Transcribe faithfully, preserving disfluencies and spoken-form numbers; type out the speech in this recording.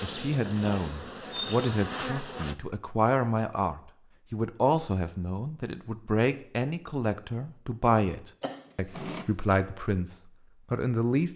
If he had known what it had cost me to acquire my art, he would also have known that it would break any collector to buy it," replied the prince, not in the least